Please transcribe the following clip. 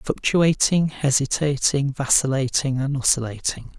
fluctuating, hesitating, vacillating and oscillating.